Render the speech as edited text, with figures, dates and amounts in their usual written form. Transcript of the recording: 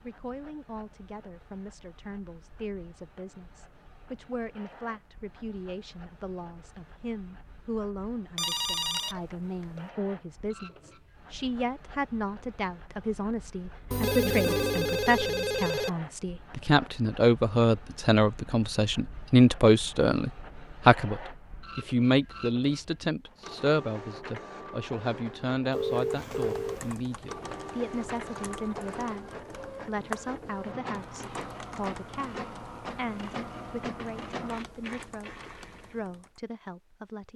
recoiling altogether from Mr. Turnbull's theories of business, which were in flat repudiation of the laws of Him who alone understands either man or his business, she yet had not a doubt of his honesty, as the trades and professions count honesty. The captain had overheard the tenor of the conversation and interposed sternly. "Hakkabut, if you make the least attempt to disturb our visitor, I shall have you turned outside that door immediately." Be it necessities into a bag, let herself out of the house, called a cab, and, with a great lump in her throat, drove to the help of Letty.